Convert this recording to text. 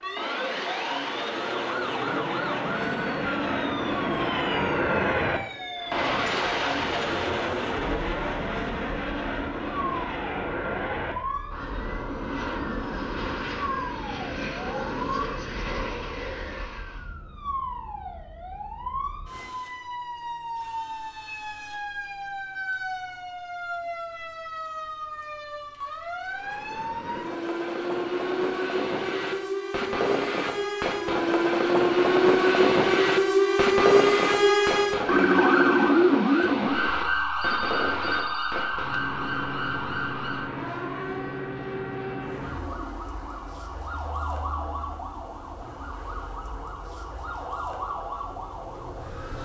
(no speech)